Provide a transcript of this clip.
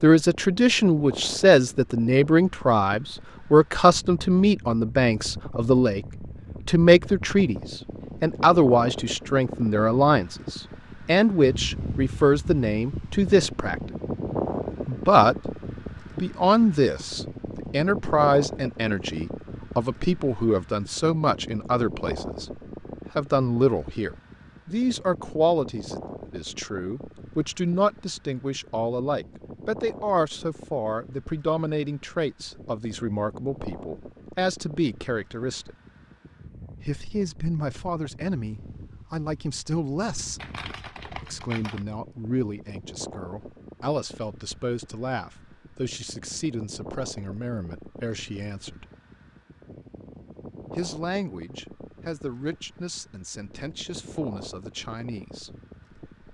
There is a tradition which says that the neighboring tribes were accustomed to meet on the banks of the lake to make their treaties and otherwise to strengthen their alliances, and which refers the name to this practice. But beyond this, the enterprise and energy of a people who have done so much in other places have done little here. These are qualities, it is true, which do not distinguish all alike, but they are so far the predominating traits of these remarkable people as to be characteristic. "If he has been my father's enemy, I like him still less," exclaimed the now really anxious girl. Alice felt disposed to laugh, though she succeeded in suppressing her merriment ere she answered. "His language has the richness and sententious fullness of the Chinese.